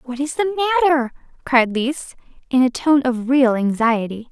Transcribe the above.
"What is the matter?" cried Lise, in a tone of real anxiety.